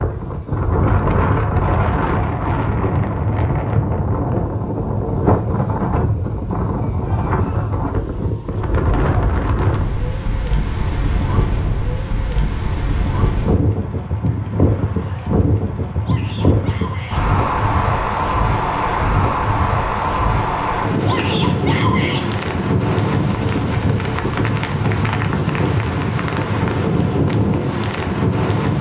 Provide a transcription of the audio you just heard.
(no speech)